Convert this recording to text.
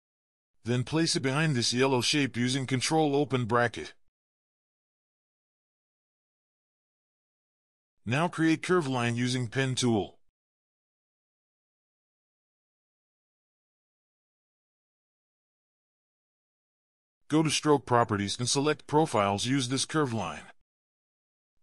Then place it behind this yellow shape using Ctrl open bracket. Now create curve line using pen tool. Go to stroke properties and select profiles. Use this curve line.